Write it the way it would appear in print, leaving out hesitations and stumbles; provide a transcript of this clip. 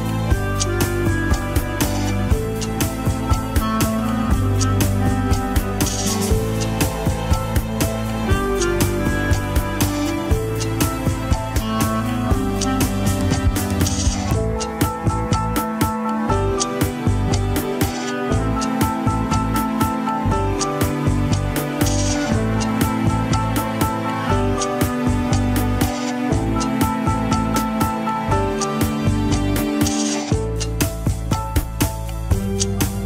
(no speech)